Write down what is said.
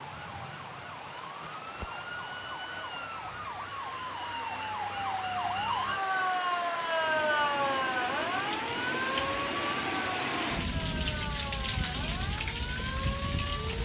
(no speech)